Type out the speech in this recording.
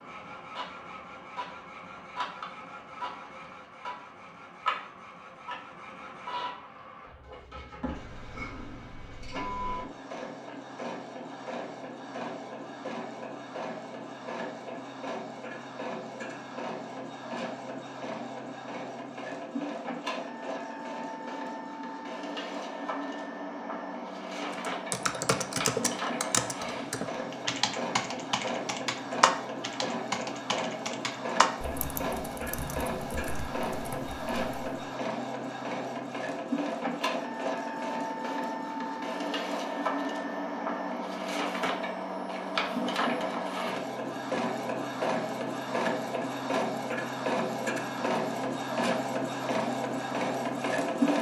(no speech)